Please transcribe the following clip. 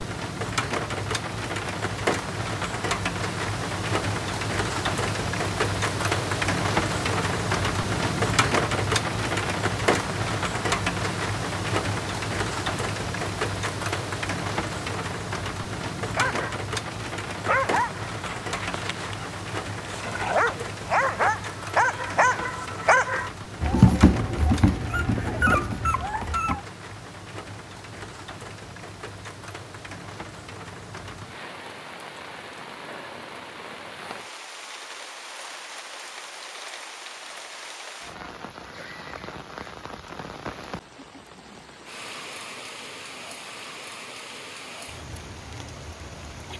(no speech)